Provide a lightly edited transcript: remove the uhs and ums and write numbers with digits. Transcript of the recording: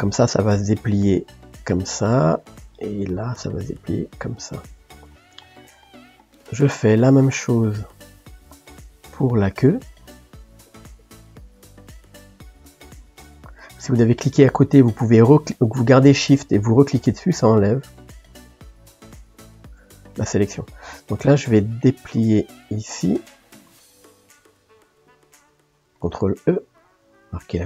Comme ça va se déplier comme ça. Et là, ça va se déplier comme ça. Je fais la même chose pour la queue. Si vous avez cliqué à côté, vous pouvez vous gardez Shift et vous recliquez dessus, ça enlève la sélection. Donc là, je vais déplier ici. CTRL E, marquer